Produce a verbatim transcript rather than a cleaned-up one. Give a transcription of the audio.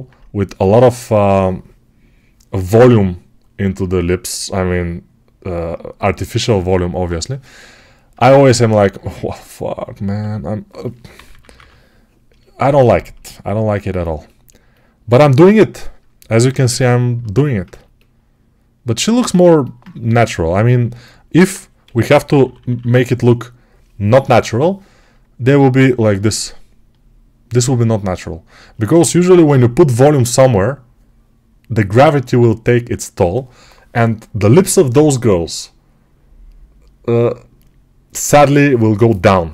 with a lot of um, volume into the lips. I mean, uh, artificial volume, obviously. I always am like, oh, fuck, man. I'm, uh, I don't like it. I don't like it at all. But I'm doing it. As you can see, I'm doing it. But she looks more natural. I mean, if we have to make it look not natural, there will be like this. This will be not natural. Because usually when you put volume somewhere, the gravity will take its toll. And the lips of those girls, uh, sadly, will go down.